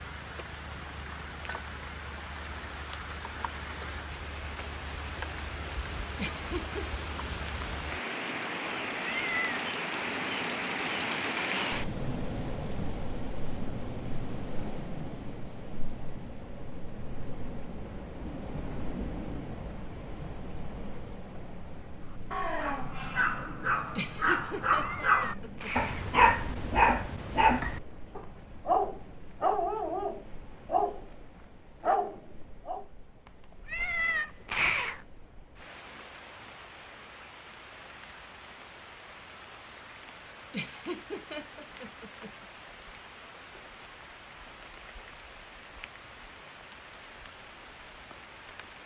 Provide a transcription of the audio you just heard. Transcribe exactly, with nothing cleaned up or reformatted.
(no speech)